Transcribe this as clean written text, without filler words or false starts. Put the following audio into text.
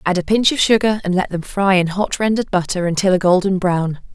Add a pinch of sugar and let them fry in hot rendered butter until a golden brown.